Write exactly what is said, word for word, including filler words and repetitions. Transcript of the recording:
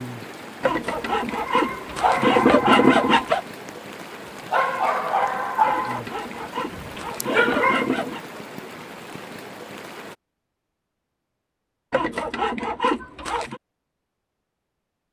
(no speech)